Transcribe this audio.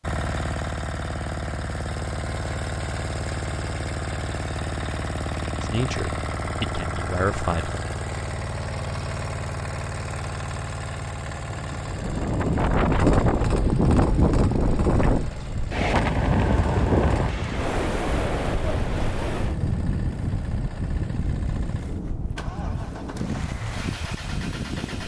It's nature. It can be verified.